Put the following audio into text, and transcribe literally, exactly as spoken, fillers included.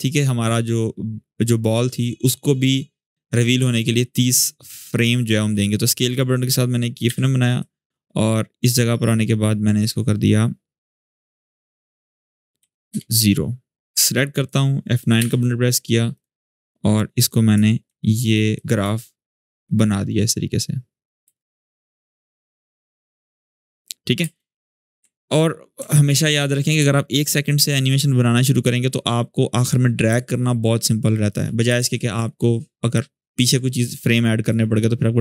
ठीक है, हमारा जो जो बॉल थी उसको भी रिवील होने के लिए तीस फ्रेम जो है हम देंगे। तो स्केल का बटन के साथ मैंने की फ्रेम बनाया और इस जगह पर आने के बाद मैंने इसको कर दिया ज़ीरो। सेलेक्ट करता हूँ, एफ नाइन का बटन प्रेस किया और इसको मैंने ये ग्राफ बना दिया इस तरीके से, ठीक है। और हमेशा याद रखें कि अगर आप एक सेकंड से एनिमेशन बनाना शुरू करेंगे तो आपको आखिर में ड्रैग करना बहुत सिंपल रहता है, बजाय इसके कि आपको अगर पीछे कोई चीज़ फ्रेम ऐड करने पड़ गए तो फिर आपको